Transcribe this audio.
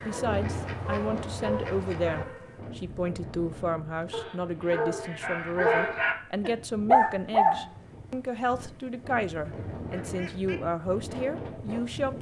Besides, I want to send over there. She pointed to a farmhouse, not a great distance from the river, and get some milk and eggs. Drink a health to the Kaiser, and since you are host here, you shall